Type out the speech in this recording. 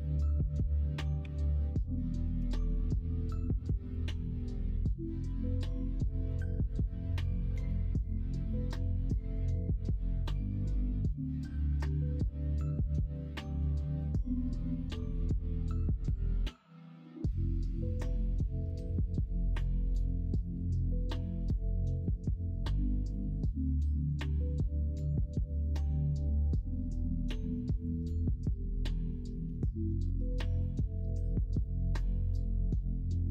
(no speech)